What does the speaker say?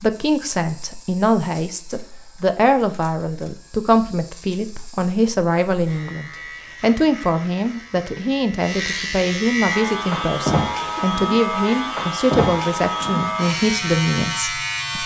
The king sent, in all haste, the Earl of Arundel to compliment Philip on his arrival in England, and to inform him that he intended to pay him a visit in person, and to give him a suitable reception in his dominions.